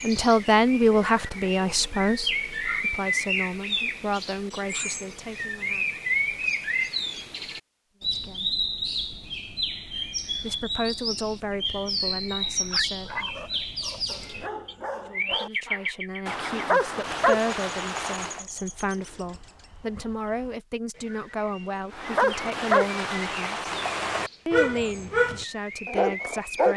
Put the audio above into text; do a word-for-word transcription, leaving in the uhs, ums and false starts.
Until then, we will have to be, I suppose, replied Sir Norman, rather ungraciously taking my hand. Again. This proposal was all very plausible and nice on the surface. Penetration and acuteness looked further than the surface and found a flaw. Then tomorrow, if things do not go on well, we can take the law at any cost. Leoline, shouted the exasperated